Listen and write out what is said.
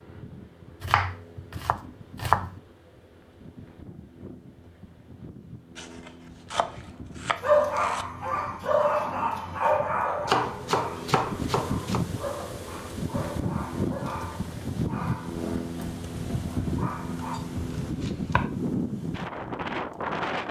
(no speech)